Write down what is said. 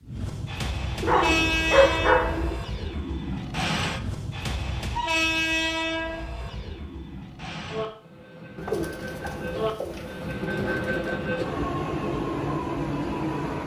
(no speech)